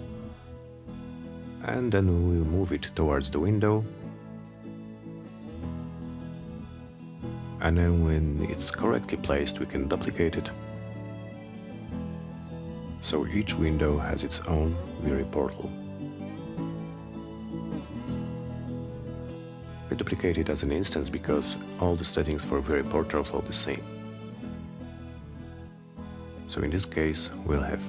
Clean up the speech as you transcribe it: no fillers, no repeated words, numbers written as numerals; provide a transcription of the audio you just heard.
And then we will move it towards the window. And then when it's correctly placed, we can duplicate it. So each window has its own Viry portal. We duplicate it as an instance because all the settings for Viry portals are the same. So in this case, we'll have